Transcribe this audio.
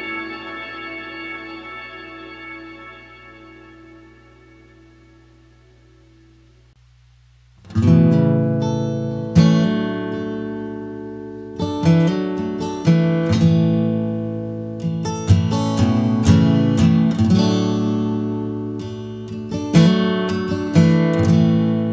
(no speech)